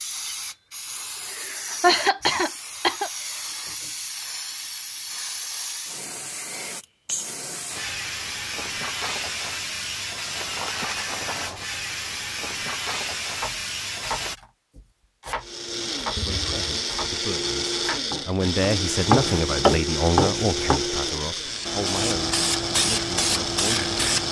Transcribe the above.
And when there, he said nothing about Lady Ongar or Count Pateroff.